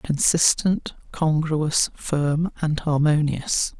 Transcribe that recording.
consistent, congruous, firm and harmonious.